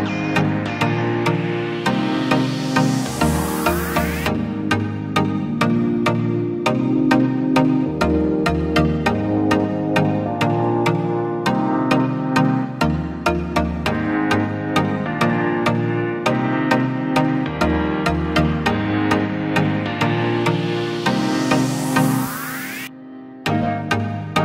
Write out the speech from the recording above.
(no speech)